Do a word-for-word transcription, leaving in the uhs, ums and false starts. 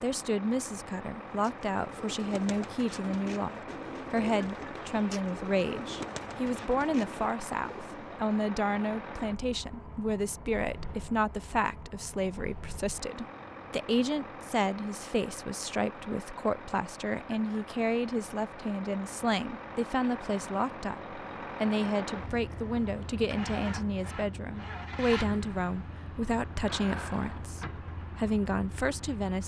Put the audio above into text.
There stood Missus Cutter, locked out, for she had no key to the new lock, her head trembling with rage. He was born in the far south, on the d'Arnaud plantation, where the spirit, if not the fact, of slavery persisted. The agent said his face was striped with court plaster, and he carried his left hand in a sling. They found the place locked up, and they had to break the window to get into Antonia's bedroom. Away down to Rome, without touching at Florence, having gone first to Venice,